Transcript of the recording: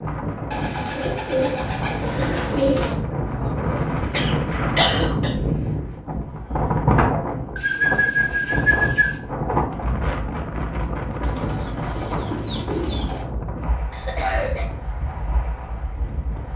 (no speech)